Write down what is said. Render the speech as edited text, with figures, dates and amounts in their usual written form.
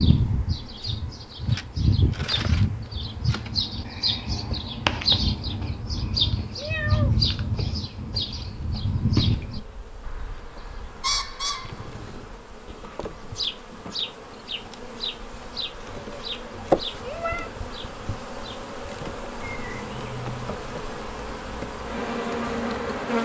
(no speech)